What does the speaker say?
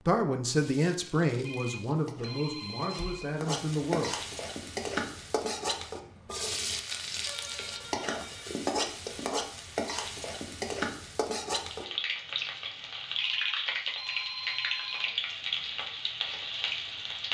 Darwin said the ant's brain was one of the most marvelous atoms in the world.